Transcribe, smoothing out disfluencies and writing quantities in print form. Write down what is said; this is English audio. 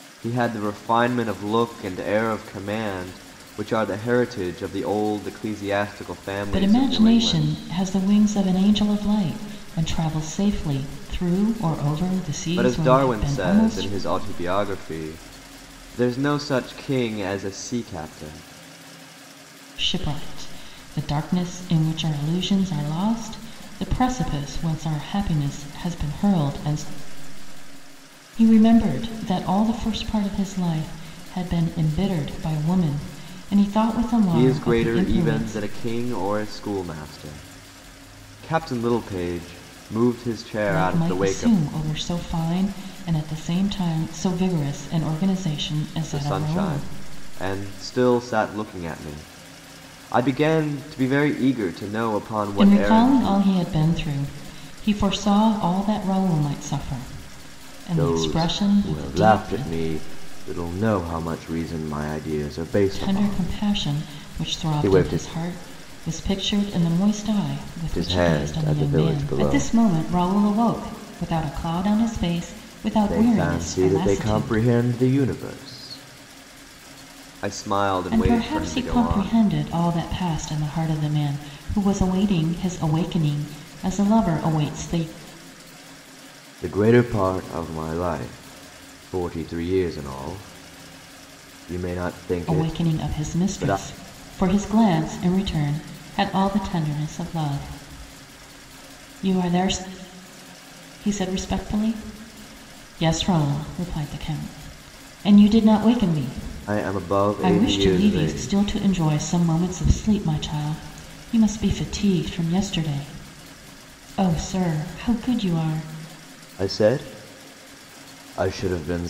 He had the refinement of look and air of command, which are the heritage of the old ecclesiastical families. But imagination has the wings of an angel of light and travels safely through or over the seas. But as Darwin says in his autobiography, there's no such king as a sea captain. Shipwrecked, the darkness in which our illusions are lost, the precipice whence our happiness has been hurled, and he remembered that all the first part of his life had been embittered by a woman, and he thought with alarm. He is greater even than a king or a schoolmaster. Captain Littlepage moved his chair out of the wake of over so fine and at the same time so vigorous an organization as that of sunshine, and still sat looking at me. I began to be very eager to know upon what errand. In recalling all he had been through, he foresaw all that Raoul might suffer, and those the expression who have laughed at me little know how much reason my ideas are based upon. Tender compassion which throbbed in his heart was pictured in the moist eye with which he gazed on the young man. Below. At this moment Raoul awoke, without a cloud on his face, without weariness or lassitude. They fancy that they comprehend the universe. I smiled and waited for him to go on. And perhaps he comprehended all that passed in the heart of the man who was awaiting his awakening as a lover awaits the greater part of my life, 43 years in all. You may not think awakening of his mistress, for his glance in return had all the tenderness of love. You are there, he said respectfully. Yes, Raoul, replied the Count. And you did not waken me. I am above 80 years of age. I wish to leave you still to enjoy some moments of sleep, my child. You must be fatigued from yesterday. Oh, sir, how good you are. I said I should have been